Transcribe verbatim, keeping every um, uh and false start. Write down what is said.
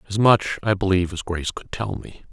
As much, I believe, as Grace could tell me.